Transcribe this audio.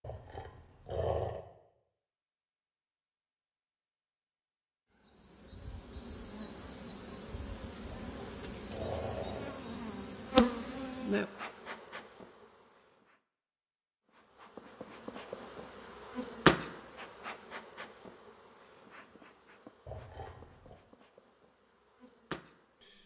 No.